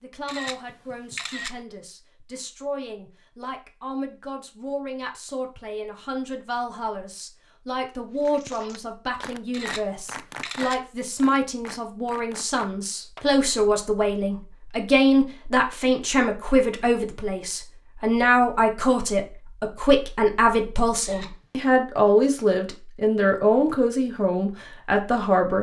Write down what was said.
The clamour had grown stupendous, destroying, like armoured gods roaring at swordplay in 100 Valhallas, like the war drums of battling universe, like the smitings of warring suns. Closer was the wailing. Again that faint tremor quivered over the place, and now I caught it, a quick and avid pulsing. They had always lived in their own cozy home at the harbour,